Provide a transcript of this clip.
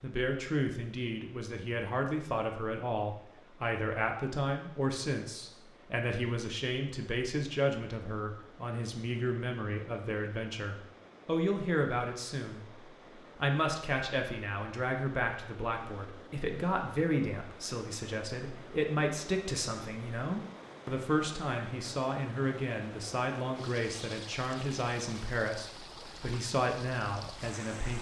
The bare truth, indeed, was that he had hardly thought of her at all, either at the time or since, and that he was ashamed to base his judgment of her on his meager memory of their adventure. "Oh, you'll hear about it soon. I must catch Effie now and drag her back to the blackboard." "If it got very damp," Sylvie suggested, "it might stick to something, you know?" For the first time he saw in her again the sidelong grace that had charmed his eyes in Paris, but he saw it now as in a painting.